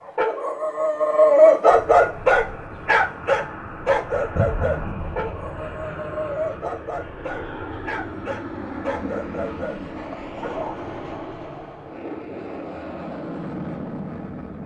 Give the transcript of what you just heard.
(no speech)